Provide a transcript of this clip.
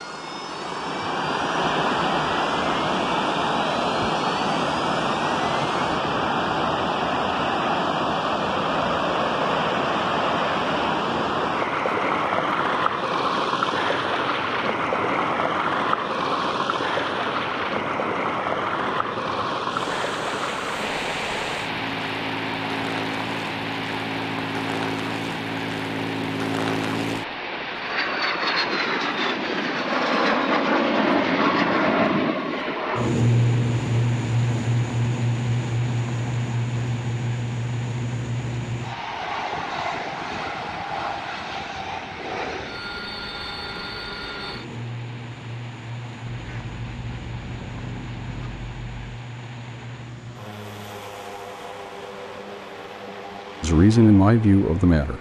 Reason in my view of the matter.